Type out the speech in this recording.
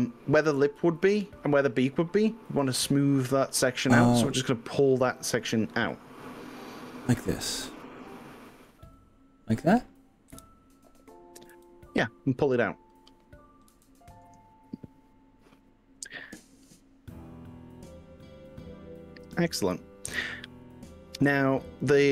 where the lip would be and where the beak would be. We want to smooth that section out, so we're just going to pull that section out. Like this. Like that? Yeah, and pull it out. Excellent. Now, the